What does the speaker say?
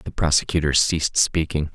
The prosecutor ceased speaking.